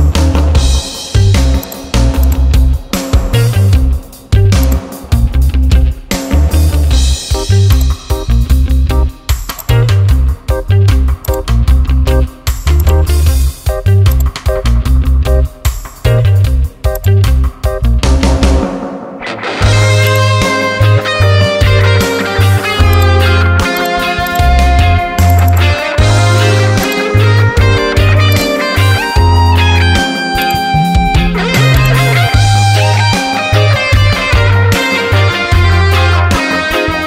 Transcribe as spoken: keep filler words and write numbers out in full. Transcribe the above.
(no speech)